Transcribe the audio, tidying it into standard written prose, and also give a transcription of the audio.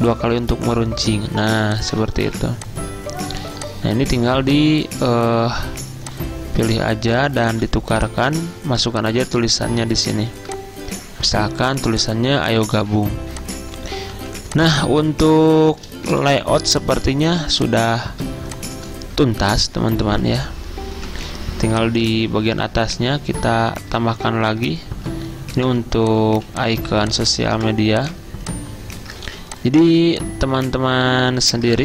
2 kali untuk meruncing. Nah, seperti itu. Nah, ini tinggal di pilih aja dan ditukarkan, masukkan aja tulisannya di sini. Misalkan tulisannya ayo gabung. Nah, untuk layout sepertinya sudah tuntas teman-teman ya. Tinggal di bagian atasnya kita tambahkan lagi. Ini untuk icon sosial media. Jadi teman-teman sendiri